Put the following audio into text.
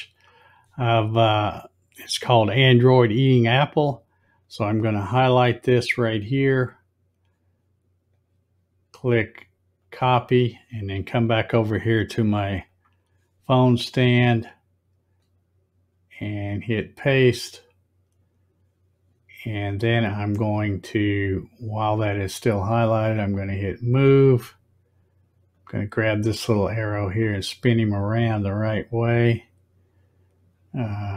it's called Android Eating Apple. So I'm going to highlight this right here, click copy, and then come back over here to my phone stand and hit paste. And then I'm going to, while that is still highlighted, I'm going to hit move. I'm going to grab this little arrow here and spin him around the right way.